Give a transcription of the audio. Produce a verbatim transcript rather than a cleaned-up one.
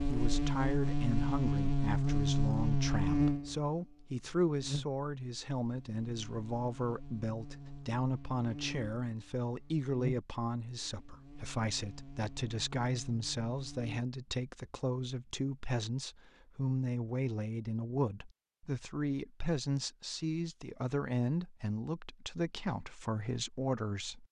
He was tired and hungry after his long tramp, so he threw his sword, his helmet, and his revolver belt down upon a chair and fell eagerly upon his supper. Suffice it that to disguise themselves they had to take the clothes of two peasants whom they waylaid in a wood. The three peasants seized the other end and looked to the Count for his orders.